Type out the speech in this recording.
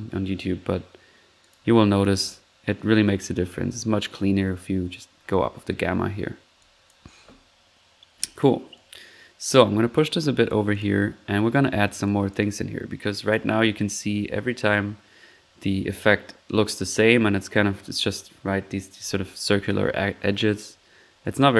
YouTube, but you will notice it really makes a difference. It's much cleaner if you just go up with the gamma here. Cool. So I'm going to push this a bit over here, and we're going to add some more things in here, because right now you can see every time the effect looks the same, and it's just right, these sort of circular edges. It's not